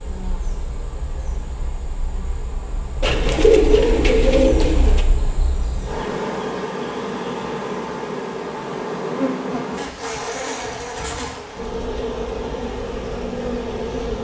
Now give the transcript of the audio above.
(no speech)